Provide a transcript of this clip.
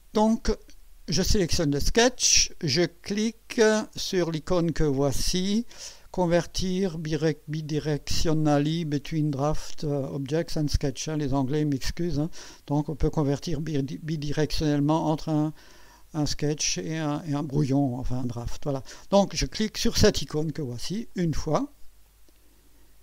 Donc je sélectionne le sketch, je clique sur l'icône que voici, convertir bidirectionally between draft objects and sketch. Les Anglais m'excusent. Donc on peut convertir bidirectionnellement entre un sketch et un brouillon, enfin un draft. Voilà. Donc je clique sur cette icône que voici une fois.